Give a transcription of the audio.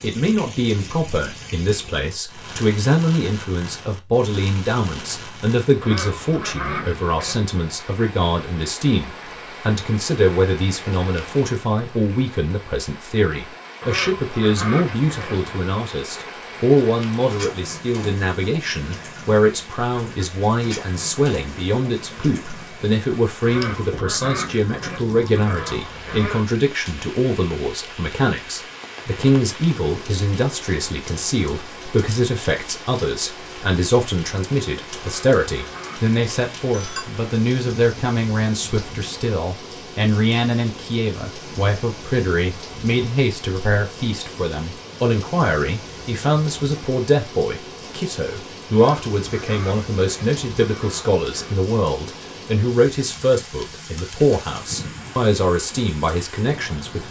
It may not be improper, in this place, to examine the influence of bodily endowments and of the goods of fortune over our sentiments of regard and esteem, and to consider whether these phenomena fortify or weaken the present theory. A ship appears more beautiful to an artist, or one moderately skilled in navigation, where its prow is wide and swelling beyond its poop, than if it were framed with a precise geometrical regularity, in contradiction to all the laws of mechanics. The king's evil is industriously concealed because it affects others, and is often transmitted to posterity. Then they set forth, but the news of their coming ran swifter still, and Rhiannon and Kieva, wife of Pryderi, made haste to prepare a feast for them. On inquiry, he found this was a poor deaf boy, Kitto, who afterwards became one of the most noted biblical scholars in the world, and who wrote his first book in the poorhouse. Friars are esteemed by his connections with